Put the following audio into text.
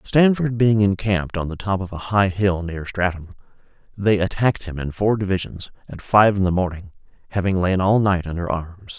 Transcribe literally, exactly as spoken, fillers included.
Stanford being encamped on the top of a high hill near Stratham, they attacked him in four divisions at five in the morning, having lain all night under arms.